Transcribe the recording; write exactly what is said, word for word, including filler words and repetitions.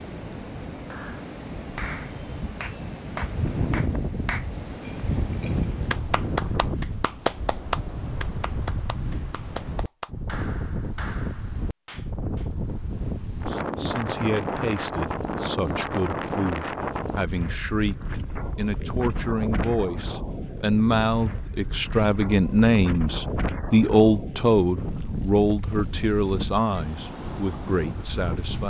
Since he had tasted such good food, having shrieked in a torturing voice and mouthed extravagant names, the old toad rolled her tearless eyes with great satisfaction.